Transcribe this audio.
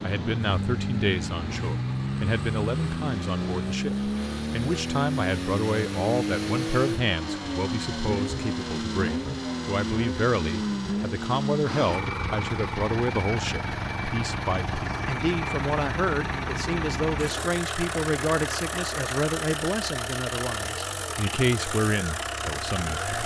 I had been now 13 days on shore, and had been 11 times on board the ship, in which time I had brought away all that one pair of hands could well be supposed capable to bring, though I believe verily, had the calm weather held, I should have brought away the whole ship, piece by piece. Indeed, from what I heard, it seemed as though this strange people regarded sickness as rather a blessing than otherwise. In a case wherein there was some